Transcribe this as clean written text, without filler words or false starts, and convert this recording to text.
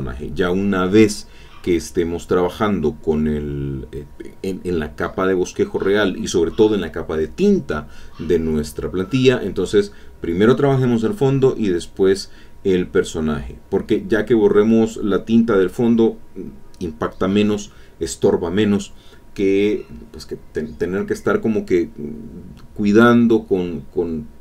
Ya una vez que estemos trabajando con en la capa de bosquejo real y sobre todo en la capa de tinta de nuestra plantilla, entonces primero trabajemos el fondo y después el personaje, porque ya que borremos la tinta del fondo impacta menos, estorba menos que, pues, que tener que estar como que cuidando con